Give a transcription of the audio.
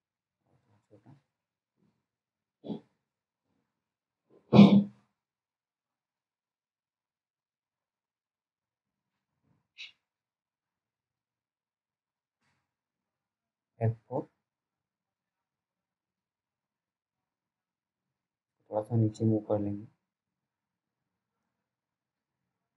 చూద్దాం. F4 थोड़ा सा नीचे मूव कर लेंगे.